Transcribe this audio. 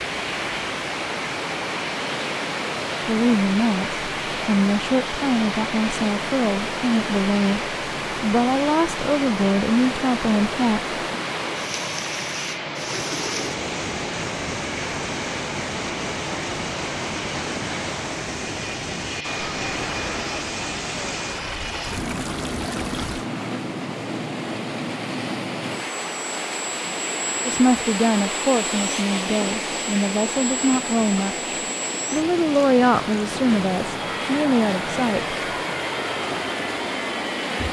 Believe it or not, in a short time I got myself furled and went away, but I lost overboard a new tarpaulin hat. This must be done, of course, on a smooth day, when the vessel does not roll much. The little Loriotte was astern of us, nearly out of sight,